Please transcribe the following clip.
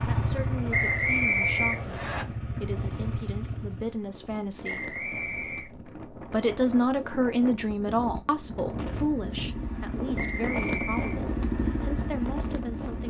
That certainly is exceedingly shocking. It is an impudent, libidinous fantasy. But it does not occur in the dream at all. Possible, foolish, at least very improbable. Hence there must have been something